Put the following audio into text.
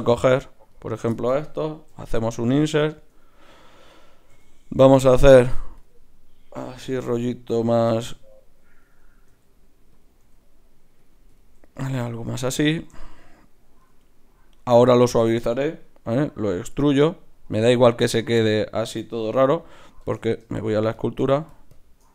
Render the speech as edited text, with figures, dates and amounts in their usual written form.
coger, por ejemplo, esto, hacemos un insert, vamos a hacer así rollito más, vale, algo más así. Ahora lo suavizaré, ¿vale? Lo extruyo, me da igual que se quede así todo raro, porque me voy a la escultura,